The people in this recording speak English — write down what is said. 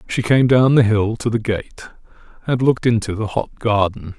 She came down the hill to the gate, and looked into the hot garden.